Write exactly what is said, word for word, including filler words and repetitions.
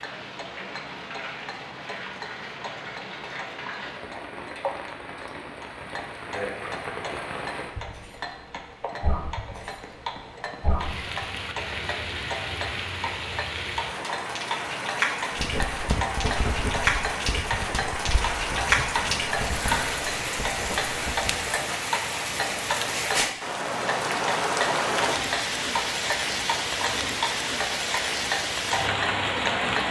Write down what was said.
(no speech)